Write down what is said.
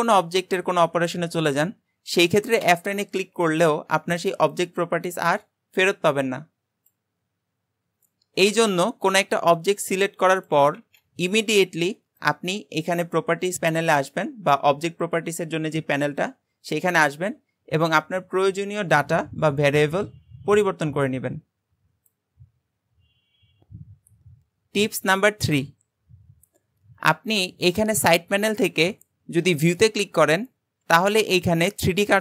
কোনো অবজেক্টের কোনো অপারেশনে চলে যান, সেই ক্ষেত্রে F10 এ ক্লিক করলেও আপনার সেই অবজেক্ট প্রপার্টিজ আর ফেরত পাবেন না। এই জন্য কোনো একটা অবজেক্ট সিলেক্ট করার পর ইমিডিয়েটলি আপনি এখানে প্রপার্টিজ প্যানেলে আসবেন বা অবজেক্ট প্রপার্টিসের জন্য যে প্যানেলটা সেইখানে আসবেন এবং আপনার প্রয়োজনীয় ডাটা বা ভ্যারিয়েবল পরিবর্তন করে নেবেন। টিপস নাম্বার 3, আপনি এখানে সাইড প্যানেল থেকে যদি ভিউতে ক্লিক করেন তাহলে এইখানে 3D